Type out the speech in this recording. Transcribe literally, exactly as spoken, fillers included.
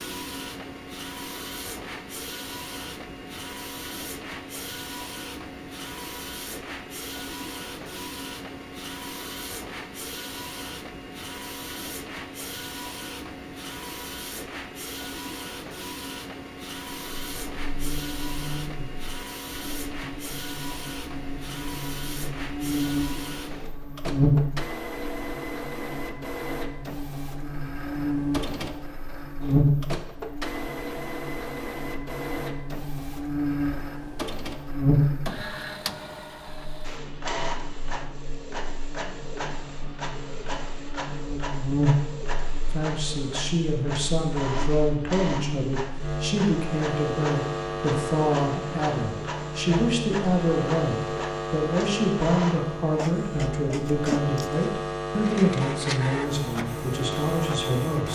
Fancy she and her son were drawing toward each other, she began to burn the fawn adder. She wished the adder away, but as she bound the harbor after it had begun to fight, her vehement's amazed her, which astonishes her most.